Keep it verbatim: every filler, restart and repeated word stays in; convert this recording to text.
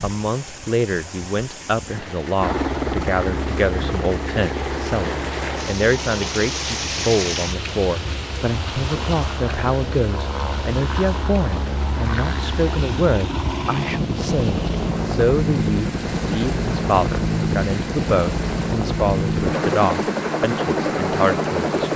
A month later he went up into the loft to gather together some old tent to sell it, and there he found a great heap of gold on the floor. "But I tell the clock where power goes, and if you have quarrelled and not spoken a word, I shall say it." So the youth, he and his father, got into the boat, and his father pushed it off, and chased and darted towards the